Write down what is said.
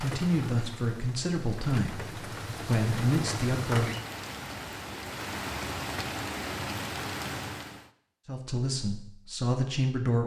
continued thus for a considerable time, when, amidst the uproar, to listen, saw the chamber door